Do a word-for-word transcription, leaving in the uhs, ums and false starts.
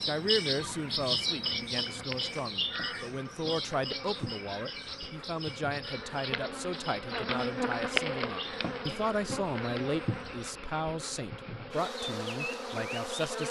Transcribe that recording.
Skyrmir soon fell asleep and began to snore strongly, but when Thor tried to open the wallet, he found the giant had tied it up so tight he could not untie a single knot. He thought I saw my latest pal's saint, brought to me like Alcestis